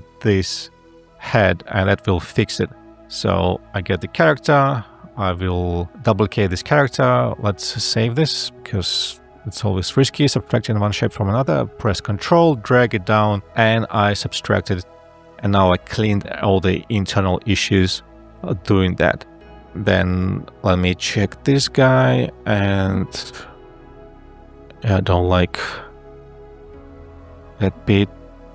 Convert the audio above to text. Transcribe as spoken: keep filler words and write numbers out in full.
this head, and that will fix it. So I get the character, I will duplicate this character. Let's save this because it's always risky subtracting one shape from another. Press Control, drag it down, and I subtracted. And now I cleaned all the internal issues doing that. Then let me check this guy, and I don't like that bit.